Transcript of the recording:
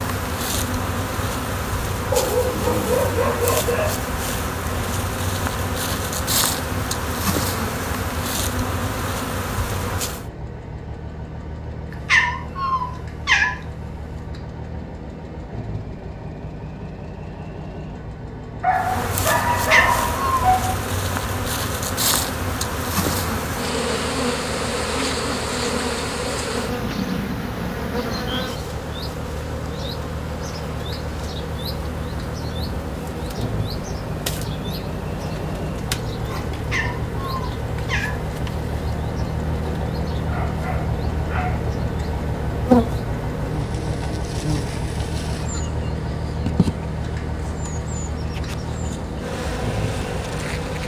(no speech)